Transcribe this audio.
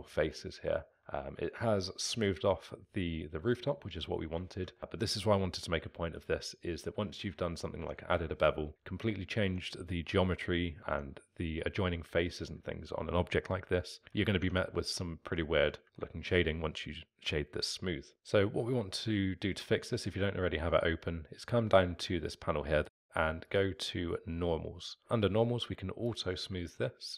faces here. It has smoothed off the rooftop, which is what we wanted, but this is why I wanted to make a point of this, is that once you've done something like added a bevel, completely changed the geometry and the adjoining faces and things on an object like this, you're going to be met with some pretty weird looking shading once you shade this smooth. So what we want to do to fix this, if you don't already have it open, is come down to this panel here and go to normals. Under normals, we can auto smooth this.